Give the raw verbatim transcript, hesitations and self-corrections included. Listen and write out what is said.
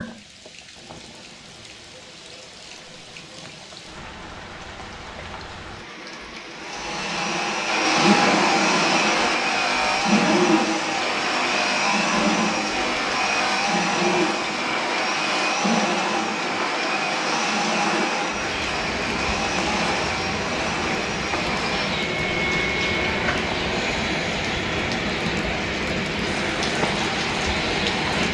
(no speech)